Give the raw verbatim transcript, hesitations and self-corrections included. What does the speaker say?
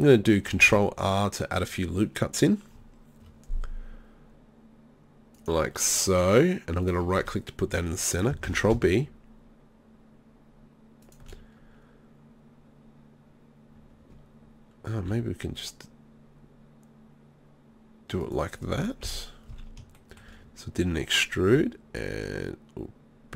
I'm going to do Control R to add a few loop cuts in. Like so. And I'm going to right click to put that in the center. Control B. Oh, maybe we can just do it like that. So it didn't extrude, and